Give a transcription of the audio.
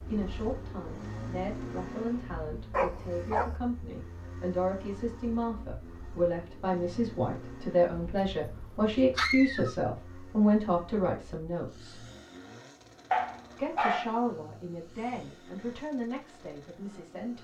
In a short time, Ned, Russell and Talent, with Tavia for company, and Dorothy assisting Martha, were left by Mrs. White to their own pleasure, while she excused herself and went off to write some notes. Get to Charleroi in a day and return the next day with Mrs. Denton,